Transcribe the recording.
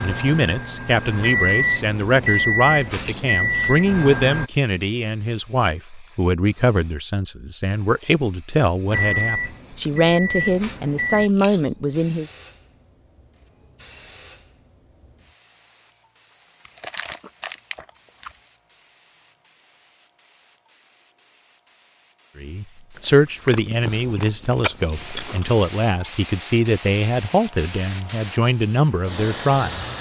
In a few minutes, Captain Libres and the wreckers arrived at the camp, bringing with them Kennedy and his wife, who had recovered their senses and were able to tell what had happened. She ran to him, and the same moment was in his... searched for the enemy with his telescope until at last he could see that they had halted and had joined a number of their tribe.